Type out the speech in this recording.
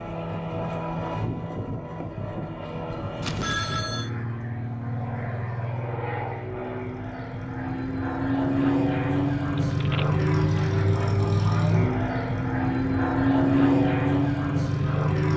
(no speech)